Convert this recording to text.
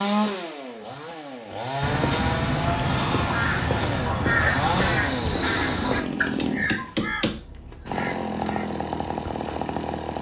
(no speech)